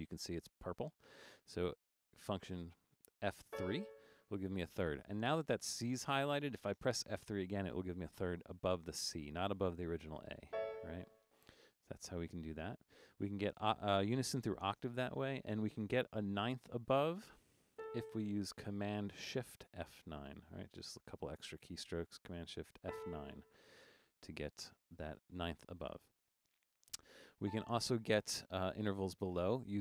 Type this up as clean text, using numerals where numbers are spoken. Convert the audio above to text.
You can see it's purple. So function F3 will give me a third. And now that that C is highlighted, if I press F3 again, it will give me a third above the C, not above the original A, right? That's how we can do that. We can get unison through octave that way, and we can get a ninth above if we use Command Shift F9, right? Just a couple extra keystrokes, Command Shift F9 to get that ninth above. We can also get intervals below